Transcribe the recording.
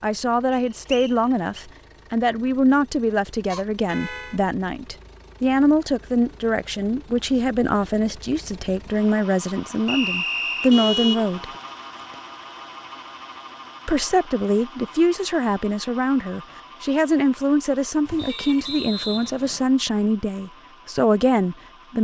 I saw that I had stayed long enough, and that we were not to be left together again that night. The animal took the direction which he had been oftenest used to take during my residence in London, the northern road. Perceptibly diffuses her happiness around her. She has an influence that is something akin to the influence of a sunshiny day. So again, the